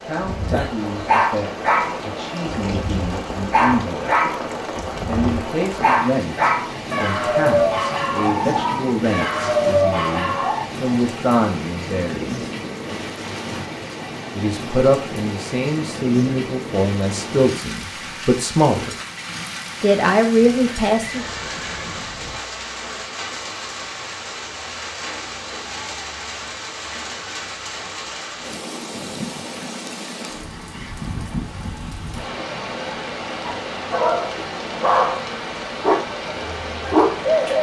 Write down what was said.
How exactly affect the cheese-making envelope? And in the case of rennet from cows, a vegetable rennet is made from withania berries. It is put up in the same cylindrical form as Stilton, but smaller. Did I really pass it?